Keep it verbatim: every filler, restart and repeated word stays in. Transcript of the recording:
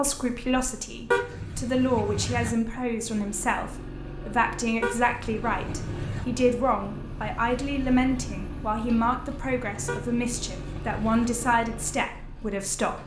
scrupulosity to the law which he has imposed on himself of acting exactly right, he did wrong by idly lamenting while he marked the progress of a mischief that one decided step would have stopped.